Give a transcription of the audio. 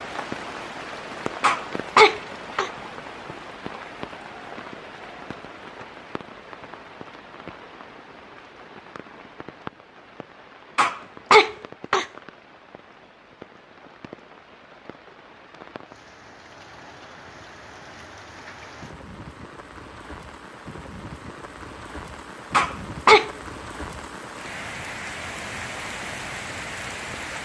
(no speech)